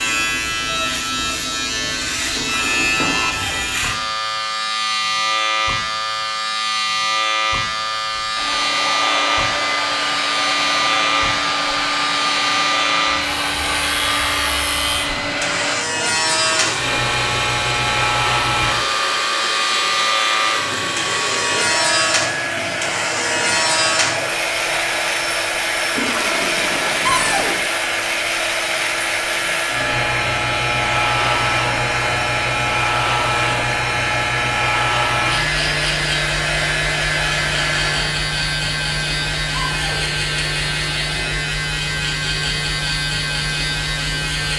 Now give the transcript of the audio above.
(no speech)